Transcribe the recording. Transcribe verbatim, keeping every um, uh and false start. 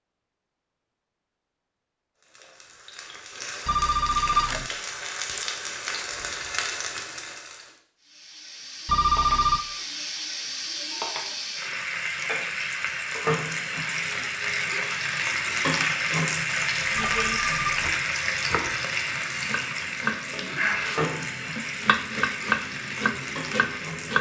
(no speech)